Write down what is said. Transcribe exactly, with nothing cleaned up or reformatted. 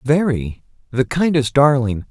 Very. The kindest darling.